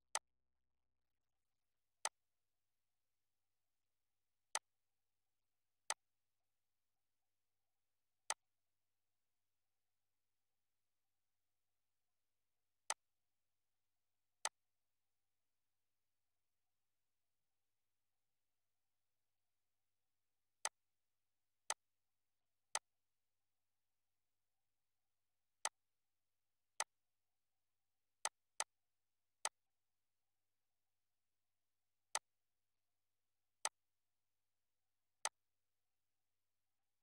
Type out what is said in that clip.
(no speech)